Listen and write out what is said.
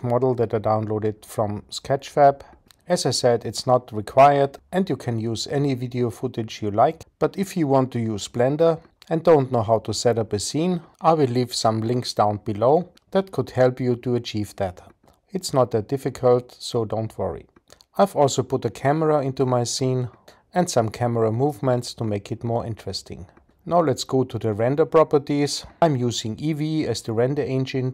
model that I downloaded from Sketchfab. As I said, it's not required and you can use any video footage you like. But if you want to use Blender and don't know how to set up a scene, I will leave some links down below that could help you to achieve that. It's not that difficult, so don't worry. I've also put a camera into my scene and some camera movements to make it more interesting. Now let's go to the render properties. I'm using Eevee as the render engine